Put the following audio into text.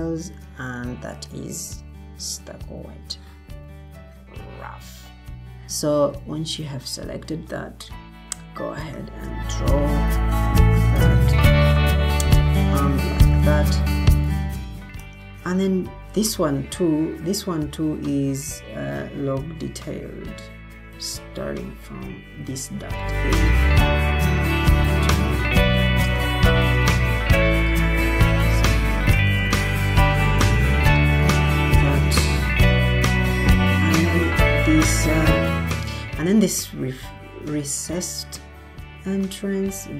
and that is stucco white rough. So once you have selected that, go ahead and draw that and like that. And then this one too is log detailed, starting from this dot here. And then this recessed entrance,